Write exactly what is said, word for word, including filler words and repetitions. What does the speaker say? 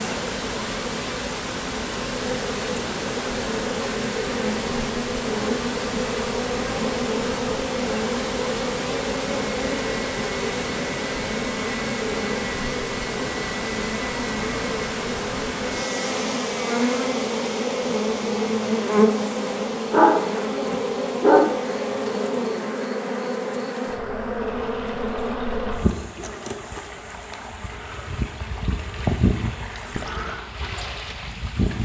(no speech)